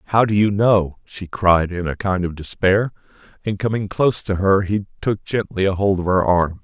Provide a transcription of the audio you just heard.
"How do you know?" she cried in a kind of despair, and coming close to her, he took gently a hold of her arm.